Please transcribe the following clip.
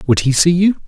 Would he see you?